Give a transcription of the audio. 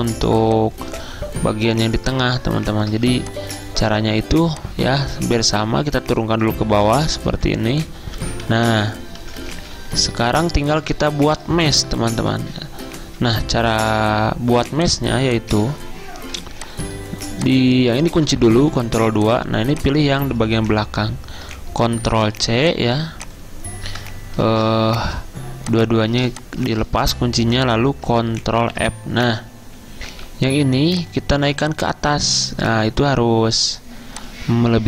untuk bagian yang di tengah teman-teman. Jadi caranya itu ya bersama, kita turunkan dulu ke bawah seperti ini. Nah sekarang tinggal kita buat mesh teman-teman. Nah cara buat meshnya yaitu di yang ini kunci dulu Ctrl 2. Nah ini pilih yang di bagian belakang, Ctrl C ya, dua-duanya dilepas kuncinya, lalu Ctrl F. Nah yang ini kita naikkan ke atas. Nah itu harus melebihi